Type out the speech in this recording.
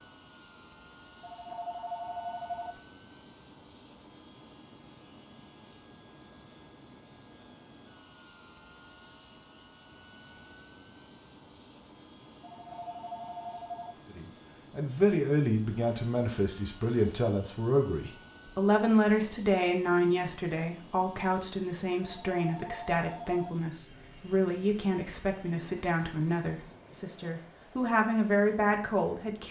And very early began to manifest his brilliant talents for roguery. 11 letters today and 9 yesterday, all couched in the same strain of ecstatic thankfulness. Really, you can't expect me to sit down to another. Sister, who having a very bad cold, had